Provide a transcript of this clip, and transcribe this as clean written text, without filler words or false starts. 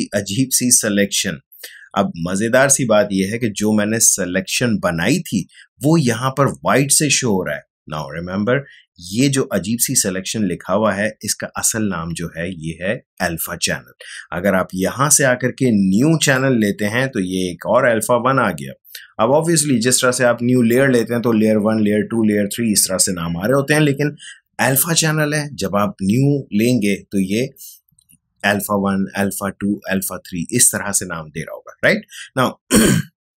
अजीब सी सिलेक्शन। अब मजेदार सी बात यह है कि जो मैंने सिलेक्शन बनाई थी वो यहाँ पर वाइट से शो हो रहा है। नाउ रिमेंबर, ये जो अजीब सी सिलेक्शन लिखा हुआ है इसका असल नाम जो है ये है अल्फा चैनल। अगर आप यहां से आकर के न्यू चैनल लेते हैं तो ये एक और अल्फा 1 आ गया। अब ऑब्वियसली जिस तरह से आप न्यू लेयर लेते हैं तो लेयर 1, लेयर 2, लेयर 3 इस तरह से नाम आ रहे होते हैं, लेकिन अल्फा चैनल है। जब आप न्यू लेंगे तो ये अल्फा 1, अल्फा 2, अल्फा 3 इस तरह से नाम दे रहा होगा, राइट। नाउ